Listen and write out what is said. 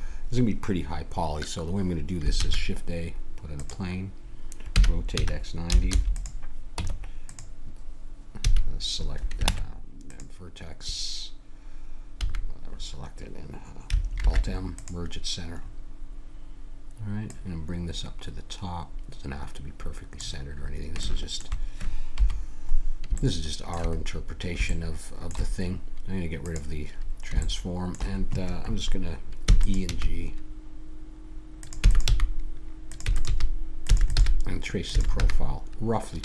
This is going to be pretty high poly, so the way I'm going to do this is Shift A, put in a plane, rotate X90, select vertex, select it, and Alt-M, merge at center. Alright, and then bring this up to the top. It doesn't have to be perfectly centered or anything. This is just our interpretation of the thing. I'm going to get rid of the transform, and I'm just going to E and G and trace the profile roughly